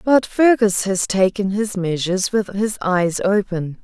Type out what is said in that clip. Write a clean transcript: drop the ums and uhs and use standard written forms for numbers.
But Fergus has taken his measures with his eyes open.